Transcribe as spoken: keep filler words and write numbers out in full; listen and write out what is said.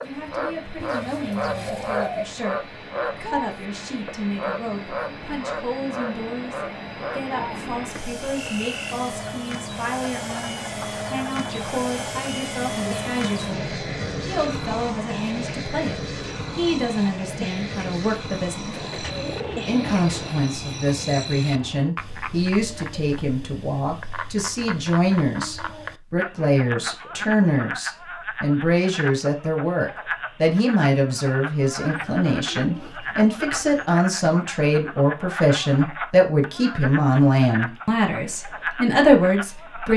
You have to be a pretty knowing dog to pull up your shirt, cut up your sheet to make a rope, punch holes in doors, get out false papers, make false keys, file your arms, hang out your cord, hide yourself, and disguise yourself. The old fellow hasn't managed to play it. He doesn't understand how to work the business. In consequence of this apprehension, he used to take him to walk to see joiners, bricklayers, turners, and braziers at their work, that he might observe his inclination and fix it on some trade or profession that would keep him on land. Ladders. In other words,